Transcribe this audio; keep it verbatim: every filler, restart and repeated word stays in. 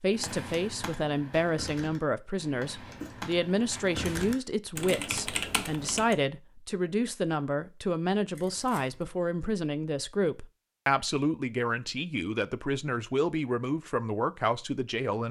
Face to face with an embarrassing number of prisoners, the administration used its wits and decided to reduce the number to a manageable size before imprisoning this group. Absolutely guarantee you that the prisoners will be removed from the workhouse to the jail in